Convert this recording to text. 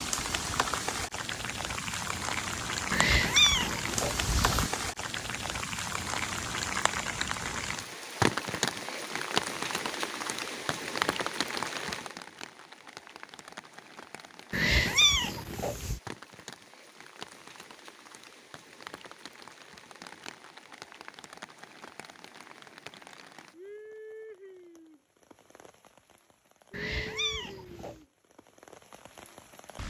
(no speech)